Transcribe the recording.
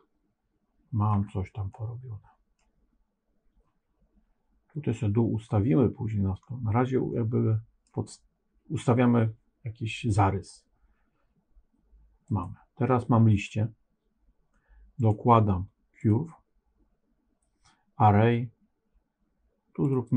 Mam coś tam porobione. Tutaj sobie dół ustawimy później. Na razie jakby ustawiamy jakiś zarys. Mamy. Teraz mam liście. Dokładam curve, array. Tu zróbmy